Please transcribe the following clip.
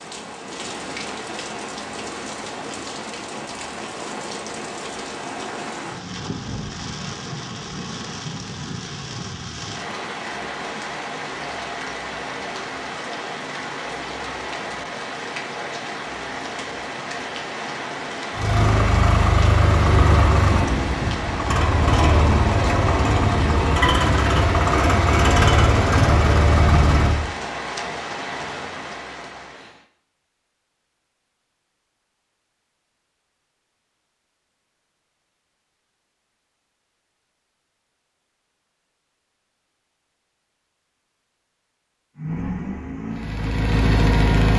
(no speech)